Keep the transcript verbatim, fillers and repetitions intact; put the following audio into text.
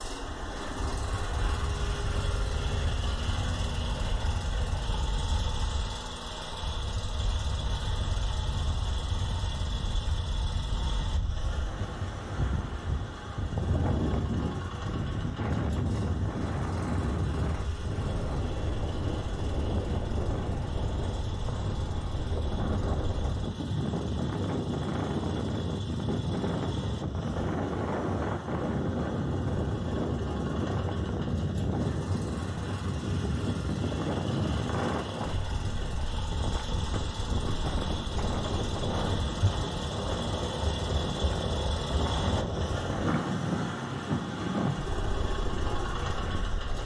(no speech)